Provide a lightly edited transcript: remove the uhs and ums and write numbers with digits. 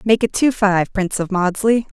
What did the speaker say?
Make it 2-5, Prince of Maudsley.